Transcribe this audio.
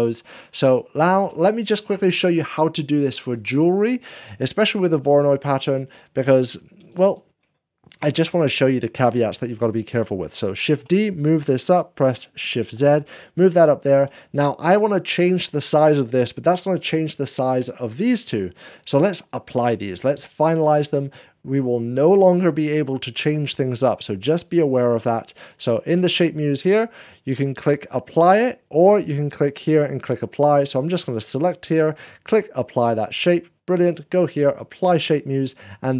So now let me just quickly show you how to do this for jewelry, especially with the Voronoi pattern, because, well, I just want to show you the caveats that you've got to be careful with. So Shift D, move this up, press Shift Z, move that up there. Now I want to change the size of this, but that's going to change the size of these two. So let's apply these. Let's finalize them. We will no longer be able to change things up. So just be aware of that. So in the Shape Muse here, you can click Apply It, or you can click here and click Apply. So I'm just going to select here, click Apply that shape. Brilliant. Go here, Apply Shape Muse, and